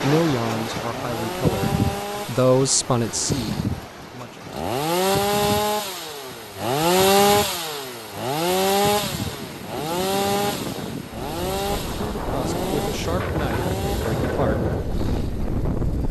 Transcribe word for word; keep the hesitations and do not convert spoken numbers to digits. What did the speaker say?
No yawns are highly colored. Those spun at sea. With a sharp knife, break apart.